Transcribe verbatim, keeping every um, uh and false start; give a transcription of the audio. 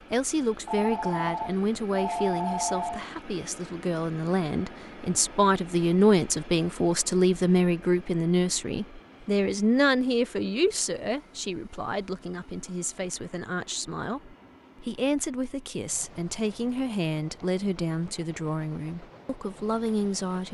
Elsie looked very glad and went away feeling herself the happiest little girl in the land, in spite of the annoyance of being forced to leave the merry group in the nursery. "There is none here for you, sir," she replied, looking up into his face with an arch smile. He answered with a kiss, and taking her hand, led her down to the drawing room. A look of loving anxiety